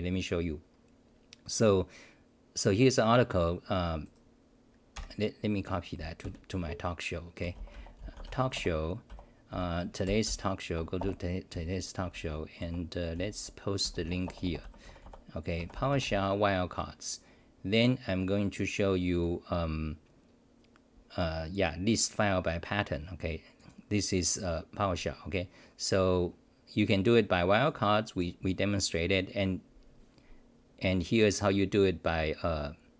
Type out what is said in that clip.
Let me show you. So here's an article. Let me copy that to my talk show. Okay, talk show. Today's talk show. Go to today's talk show, and let's post the link here. Okay, PowerShell wildcards. Then I'm going to show you list file by pattern. Okay, this is PowerShell. Okay, so you can do it by wildcards. We demonstrated, and here's how you do it by